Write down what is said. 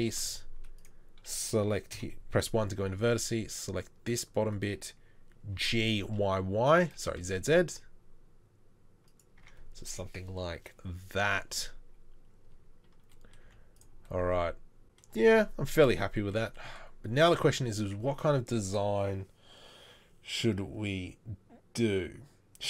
select, press 1 to go into vertices, select this bottom bit, ZZ. So something like that. All right. Yeah, I'm fairly happy with that. But now the question is what kind of design should we do?